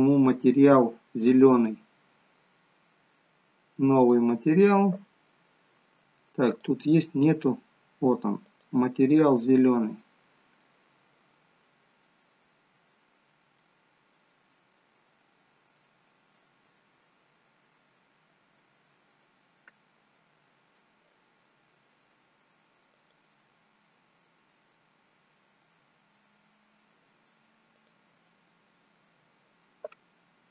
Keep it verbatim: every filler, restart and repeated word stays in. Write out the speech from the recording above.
Материал зеленый. Новый материал. Так, тут есть, нету. Вот он. Материал зеленый.